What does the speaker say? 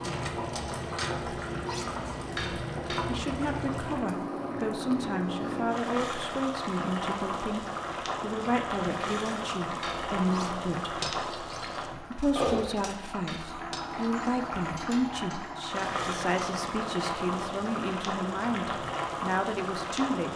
I should not recover, though sometimes your father all persuades me into hoping you will write directly, won't you? Then that's good. The postcodes are at 5. You will write back, won't you? Sharp, decisive speeches came thronging into her mind, now that it was too late